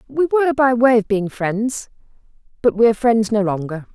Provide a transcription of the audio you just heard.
We were by way of being friends, but we're friends no longer.